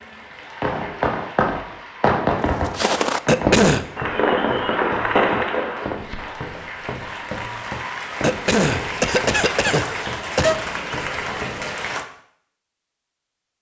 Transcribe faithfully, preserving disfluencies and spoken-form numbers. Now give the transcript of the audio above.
(no speech)